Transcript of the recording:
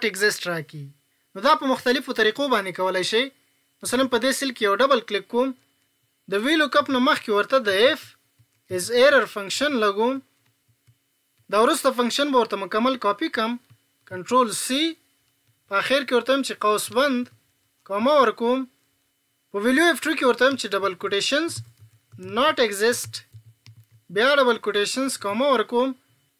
ټیکسټ راکړي. نو دا په مختلفو طریقو باندې کولی شئ. مثلا په دې سیل کې یو ډبل کلیک کوم، د وی لوک اپ نه مخکې ورته د اف از ایرر فنکشن لګوم. دا وروسته فنکشن به ورته مکمل کاپي کم، کنټرول سی، په اخر کې ورته چې قوس بند کاما ورکوم. په ویلیو F2 کې ورته چې ډبل کوټیشنز ناٹ ایگزیسټ، بیا ډبل کوټیشنز کاما ورکوم.